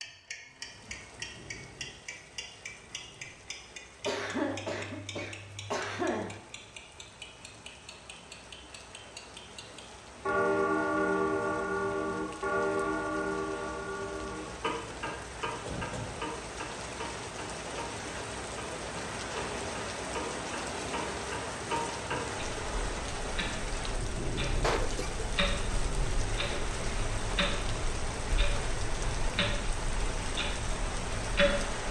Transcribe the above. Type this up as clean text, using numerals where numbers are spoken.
(no speech)